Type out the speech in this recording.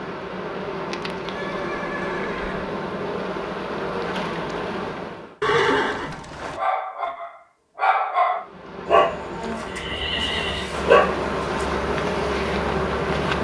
(no speech)